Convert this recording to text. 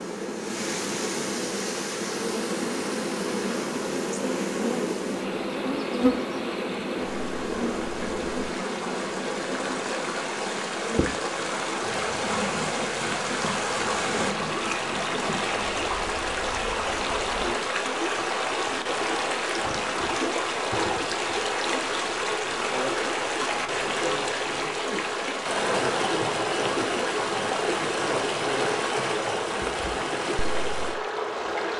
(no speech)